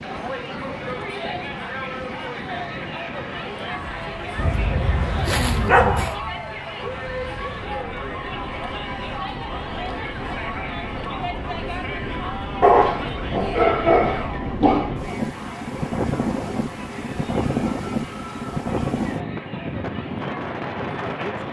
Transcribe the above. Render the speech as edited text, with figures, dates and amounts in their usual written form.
(no speech)